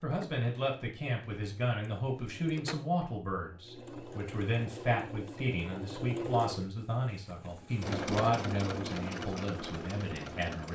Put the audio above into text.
Her husband had left the camp with his gun in the hope of shooting some wattle birds, which were then fat with feeding on the sweet blossoms of the honeysuckle, in whose broad nose and ample lips with evident admiration.